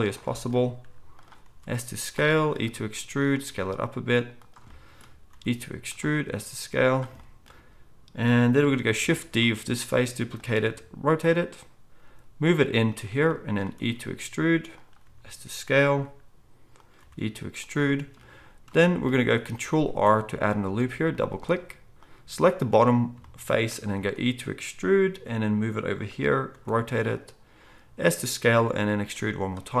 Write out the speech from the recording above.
as possible. S to scale, E to extrude, scale it up a bit. E to extrude, S to scale. And then we're going to go Shift D with this face, duplicate it, rotate it, move it into here, and then E to extrude, S to scale, E to extrude. Then we're going to go Control R to add in a loop here, double click, select the bottom face, and then go E to extrude, and then move it over here, rotate it, S to scale, and then extrude one more time.